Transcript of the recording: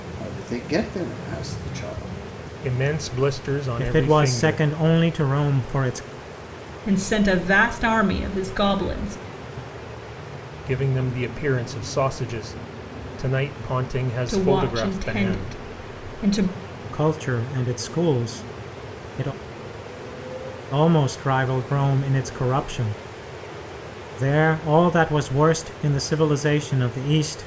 How did they get them? Asked the child. Immense blisters on every finger. If it was second only to Rome for its... and sent a vast army of his goblins, giving them the appearance of sausages. Tonight, Ponting has photographed the hand. And to culture and its schools, it almost rivaled Rome in its corruption. There, all that was worst in the civilization of the East